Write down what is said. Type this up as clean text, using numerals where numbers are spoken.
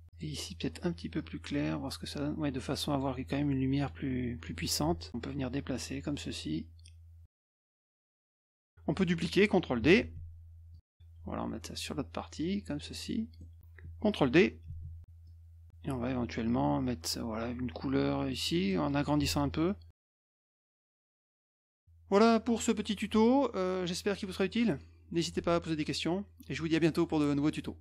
Et ici peut-être un petit peu plus clair, voir ce que ça donne, ouais, de façon à avoir quand même une lumière plus puissante. On peut venir déplacer comme ceci. On peut dupliquer, CTRL-D. Voilà, on va mettre ça sur l'autre partie, comme ceci. CTRL-D. Et on va éventuellement mettre voilà, une couleur ici, en agrandissant un peu. Voilà pour ce petit tuto, j'espère qu'il vous sera utile. N'hésitez pas à poser des questions, et je vous dis à bientôt pour de nouveaux tutos.